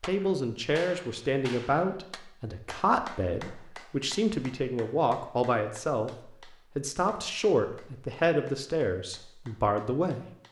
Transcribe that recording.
Tables and chairs were standing about, and a cot bed, which seemed to be taking a walk all by itself, had stopped short at the head of the stairs and barred the way.